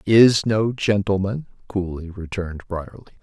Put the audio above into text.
is no gentleman, coolly returned Brierly.